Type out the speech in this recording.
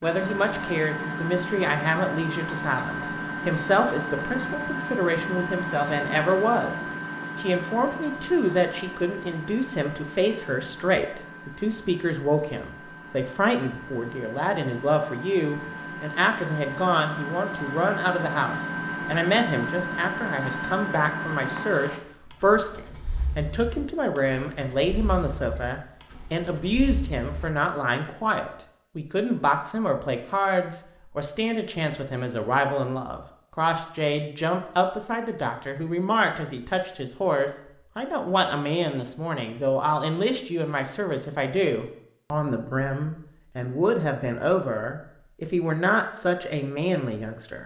Whether he much cares is the mystery I haven't leisure to fathom. Himself is the principal consideration with himself, and ever was. She informed me, too, that she couldn't induce him to face her straight. The two speakers woke him. They frightened the poor dear lad in his love for you, and after they had gone he wanted to run out of the house, and I met him just after I had come back from my search, bursting, and took him to my room and laid him on the sofa, and abused him for not lying quiet. We couldn't box him or play cards, or stand a chance with him as a rival in love. Crossjay jumped up beside the doctor, who remarked as he touched his horse, "I don't want a man this morning, though I'll enlist you in my service if I do," on the brim, and would have been over, if he were not such a manly youngster.